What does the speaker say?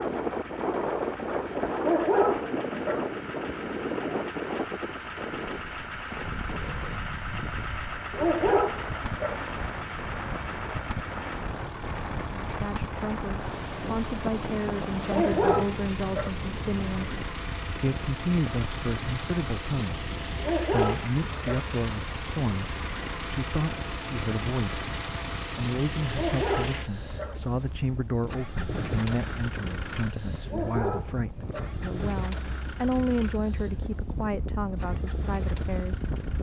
Haunted by terrors engendered by overindulgence in stimulants. He had continued thus for a considerable time, when, amidst the uproar of the storm, she thought she heard a voice, and raising herself to listen, saw the chamber door open, and Annette enter with countenance of wild affright. Well, and only enjoined her to keep a quiet tongue about his private affairs.